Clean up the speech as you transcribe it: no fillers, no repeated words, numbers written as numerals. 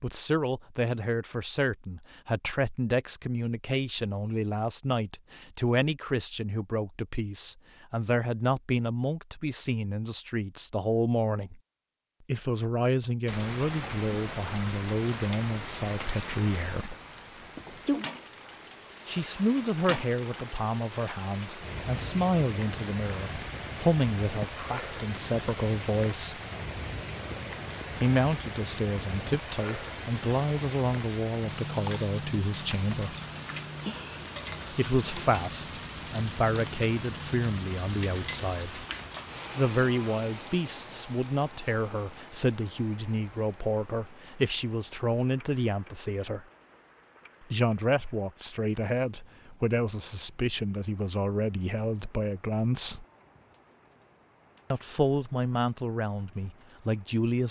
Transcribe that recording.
But Cyril, they had heard for certain, had threatened excommunication only last night to any Christian who broke the peace, and there had not been a monk to be seen in the streets the whole morning. It was rising in a ruddy glow behind the low dome of Salpêtrière. She smoothed her hair with the palm of her hand and smiled into the mirror, humming with her cracked and sepulchral voice. He mounted the stairs on tiptoe and glided along the wall of the corridor to his chamber. It was fast and barricaded firmly on the outside. The very wild beasts would not tear her, said the huge Negro porter, if she was thrown into the amphitheatre. Jondrette walked straight ahead, without a suspicion that he was already held by a glance. "Not fold my mantle round me, like Julius